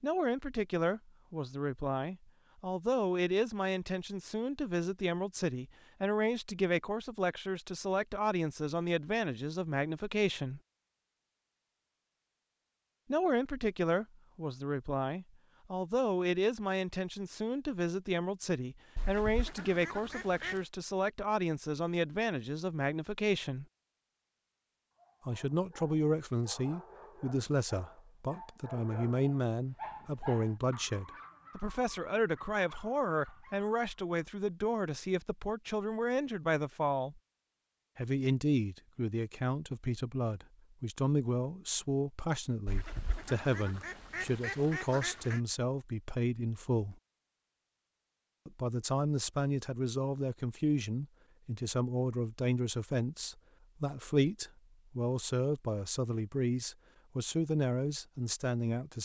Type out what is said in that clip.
"Nowhere in particular," was the reply, "although it is my intention soon to visit the Emerald City and arrange to give a course of lectures to select audiences on the advantages of magnification." "Nowhere in particular," was the reply, "although it is my intention soon to visit the Emerald City and arrange to give a course of lectures to select audiences on the advantages of magnification." "I should not trouble your Excellency with this letter, but that I am a humane man, abhorring bloodshed." The professor uttered a cry of horror and rushed away through the door to see if the poor children were injured by the fall. Heavy indeed grew the account of Peter Blood, which Don Miguel swore passionately to heaven should at all costs to himself be paid in full. But by the time the Spaniards had resolved their confusion into some order of dangerous offence, that fleet, well served by a southerly breeze, was through the Narrows and standing out to